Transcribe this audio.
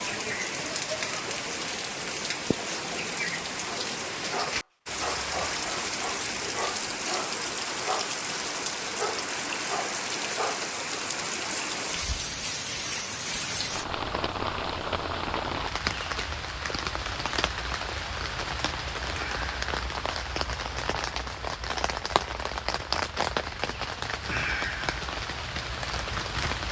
(no speech)